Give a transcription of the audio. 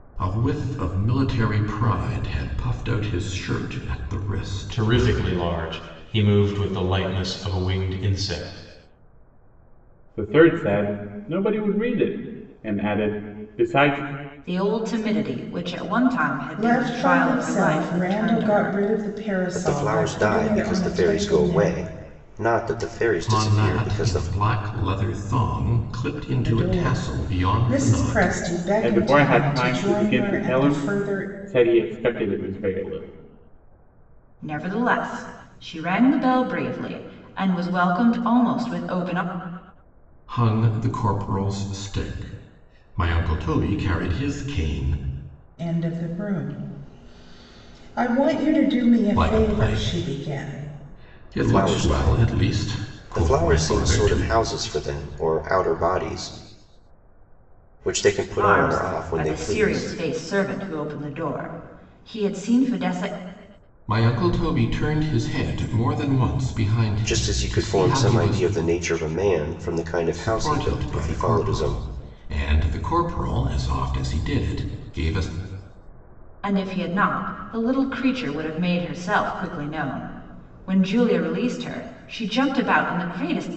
A whiff of military pride had puffed out his shirt at the wrist. Terrifically large, he moved with the lightness of a winged insect. The third said nobody would read it, and added, besides, the old timidity, which at one time had been the trial of life, Randall got rid of the parasol. The flowers die because the fairies go away, not that the fairies disappear because the black leather thong clipped into a tassel beyond Mrs. the Presty begged and before I had time to begin to tell him, said he expected it was very little. Nevertheless, she rang the bell bravely, and was welcomed almost with open arms. Hung the corporal's stick. My Uncle Toby carried his cane. End of the room. I want you to do me a favor, she began. It looks well, at least. The flowers seem sort of houses for them, or outer bodies, which they can put on or off when they please. A serious-faced servant who opened the door. He had seen Fidessa. My Uncle Toby turned his head more than once behind him. Just as you could form some idea of the nature of a man from the kind of house he built if he followed his own. And the corporal, as oft as he did it, gave us... And if he had not, the little creature would have made herself quickly known. When Julia released her, she jumped about in the greatest